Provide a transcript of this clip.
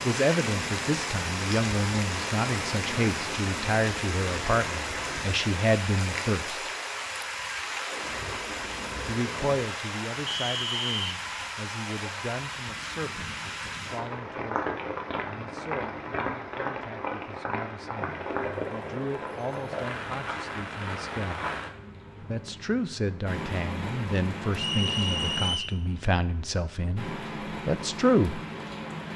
It was evident that this time the young woman was not in such haste to retire to her apartment as she had been at first. He recoiled to the other side of the room as he would have done from a serpent which was crawling toward him, and he saw it in contact with his nervous hand. He drew it almost unconsciously from the scabbard. "That's true," said D'Artagnan, then first thinking of the costume he found himself in. "That's true."